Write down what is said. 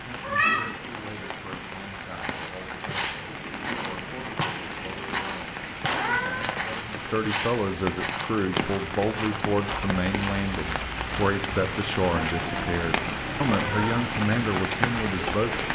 Sturdy fellows as its crew pulled boldly towards the main landing, where he stepped ashore and disappeared. In a moment her young commander was seen with his boat's